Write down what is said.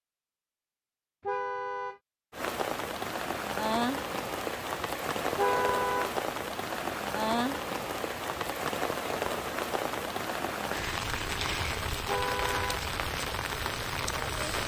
(no speech)